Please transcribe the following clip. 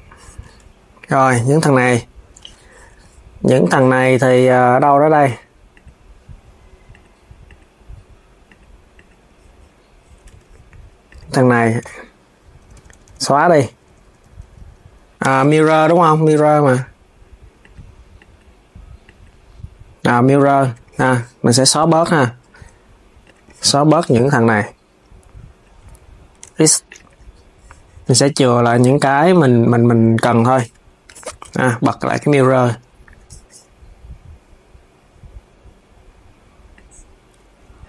Rồi những thằng này thì đâu đó đây. Thằng này xóa đi. Mirror đúng không? Mirror mà. Mirror. Mình sẽ xóa bớt ha. Xóa bớt những thằng này. Mình sẽ chừa lại những cái mình cần thôi. Bật lại cái mirror.